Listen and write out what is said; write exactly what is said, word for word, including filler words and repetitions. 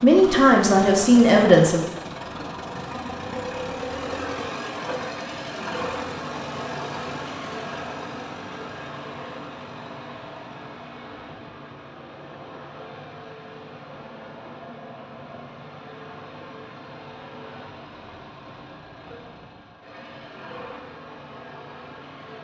Many times I have seen evidence of